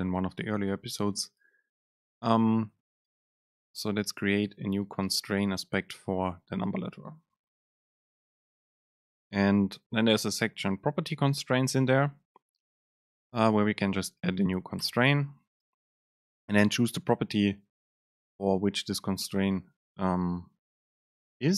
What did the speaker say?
in one of the earlier episodes. So let's create a new constraint aspect for the number letterer. And then there's a section property constraints in there, where we can just add a new constraint and then choose the property for which this constraint is.